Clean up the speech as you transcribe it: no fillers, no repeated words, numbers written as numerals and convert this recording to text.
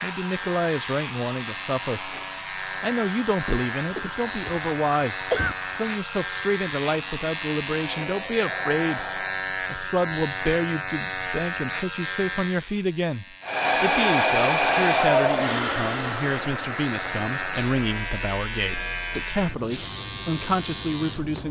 Maybe Nikolai is right in wanting to suffer. I know you don't believe in it, but don't be overwise. Fling yourself straight into life without deliberation. Don't be afraid. The flood will bear you to the bank and set you safe on your feet again. It being so, here is Saturday evening come, and here is Mr. Venus come, and ringing at the Bower gate. But capitally, unconsciously reproducing